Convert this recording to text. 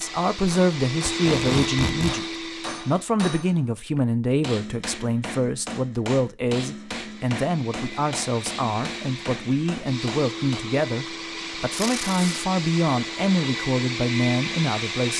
are preserved the history of original Egypt, not from the beginning of human endeavor to explain first what the world is, and then what we ourselves are, and what we and the world mean together, but from a time far beyond any recorded by man in other places.